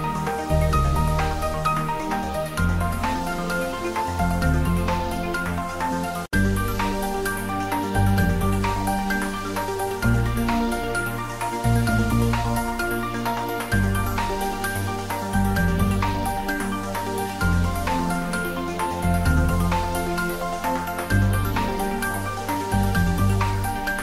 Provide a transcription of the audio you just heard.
(no speech)